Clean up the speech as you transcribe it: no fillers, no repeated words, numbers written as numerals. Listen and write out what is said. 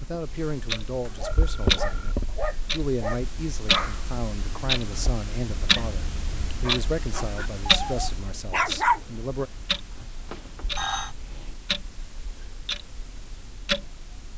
Without appearing to indulge his personal resentment, Julian might easily confound the crime of the son and of the father, but he was reconciled by the distress of Marcellus, and deliberate